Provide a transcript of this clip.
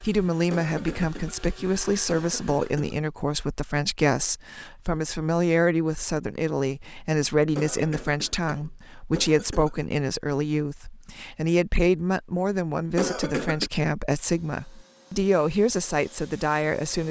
Peter Malema had become conspicuously serviceable in the intercourse with the French guests, from his familiarity with southern Italy and his readiness in the French tongue, which he had spoken in his early youth. And he had paid more than one visit to the French camp at Sigma. "Dio, here's a sight," said the dyer, as soon